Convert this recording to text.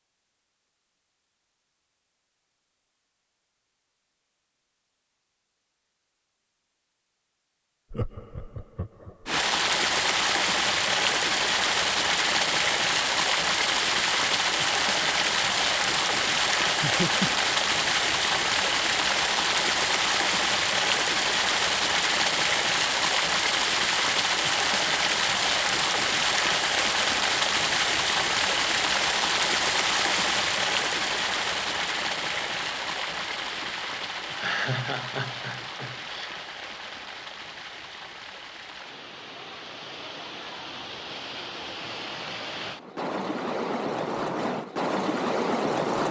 (no speech)